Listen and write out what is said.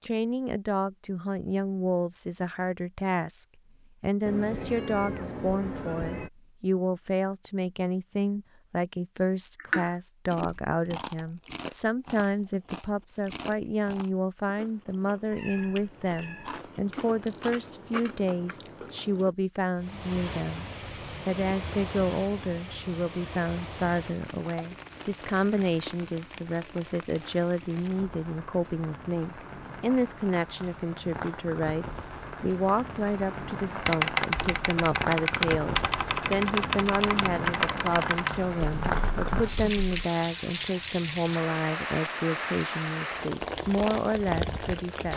Training a dog to hunt young wolves is a harder task, and unless your dog is born for it, you will fail to make anything like a first-class dog out of him. Sometimes, if the pups are quite young, you will find the mother in with them, and for the first few days she will be found near them, but as they grow older she will be found farther away. This combination gives the requisite agility needed in coping with mink. In this connection, a contributor writes, "We walked right up to the skunks and picked them up by the tails, then hit them on the head with a club and kill them, or put them in the bag and take them home alive as the occasion will suit." More or less good effect.